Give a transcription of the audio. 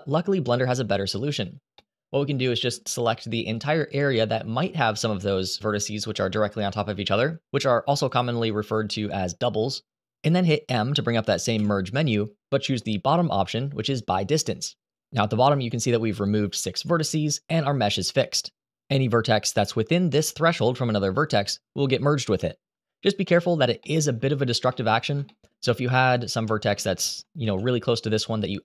luckily Blender has a better solution. What we can do is just select the entire area that might have some of those vertices which are directly on top of each other, which are also commonly referred to as doubles, and then hit M to bring up that same merge menu, but choose the bottom option, which is by distance. Now at the bottom, you can see that we've removed 6 vertices and our mesh is fixed. Any vertex that's within this threshold from another vertex will get merged with it. Just be careful that it is a bit of a destructive action. So if you had some vertex that's, really close to this one that you